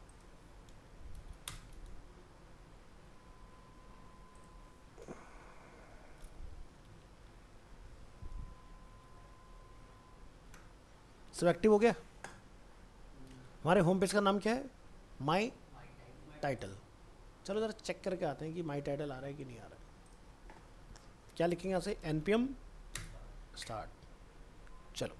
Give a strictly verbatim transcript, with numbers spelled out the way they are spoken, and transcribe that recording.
सब एक्टिव हो गया। हमारे होम पेज का नाम क्या है? माई टाइटल। चलो ज़रा चेक करके आते हैं कि माई टाइटल आ रहा है कि नहीं आ रहा है। क्या लिखेंगे यहाँ से? N P M start. चलो